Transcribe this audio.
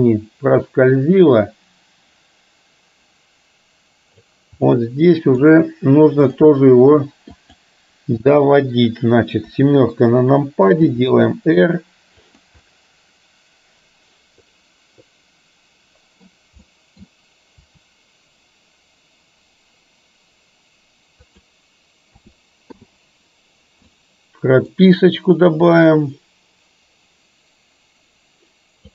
проскользила. Вот здесь уже нужно тоже его доводить. Значит, семерка на нампаде, делаем R. Прописочку добавим.